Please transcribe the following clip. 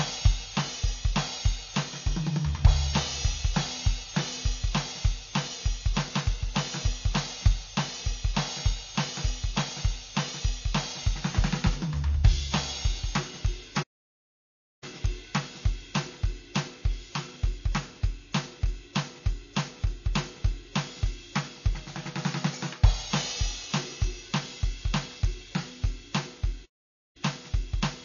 (no speech)